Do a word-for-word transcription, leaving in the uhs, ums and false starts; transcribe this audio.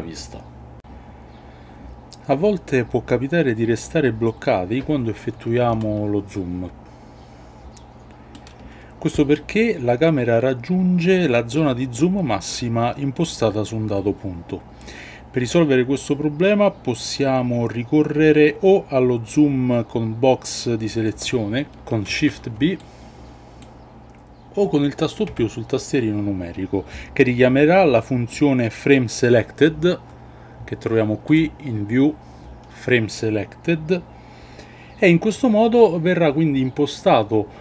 vista. A volte può capitare di restare bloccati quando effettuiamo lo zoom. Questo perché la camera raggiunge la zona di zoom massima impostata su un dato punto. Per risolvere questo problema possiamo ricorrere o allo zoom con box di selezione con Shift B o con il tasto più sul tastierino numerico, che richiamerà la funzione Frame Selected che troviamo qui in View Frame Selected, e in questo modo verrà quindi impostato